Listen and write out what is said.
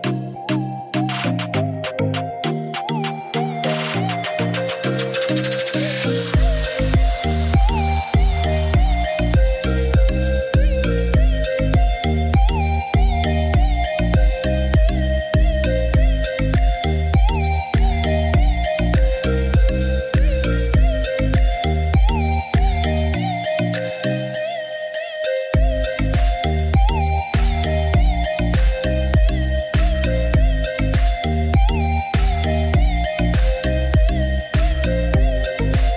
(no speech)